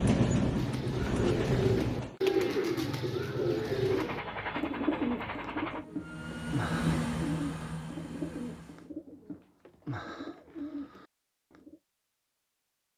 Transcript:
(no speech)